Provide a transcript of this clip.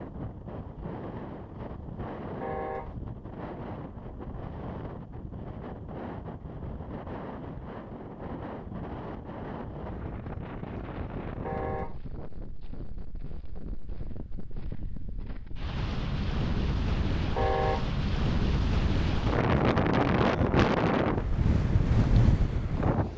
(no speech)